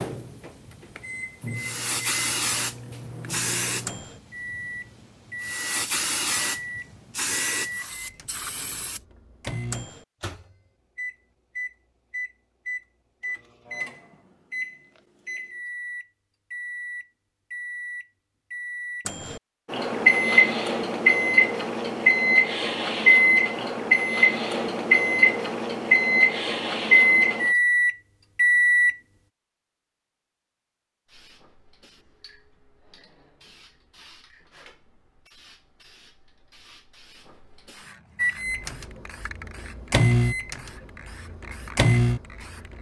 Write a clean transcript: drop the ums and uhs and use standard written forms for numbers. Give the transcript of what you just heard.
(no speech)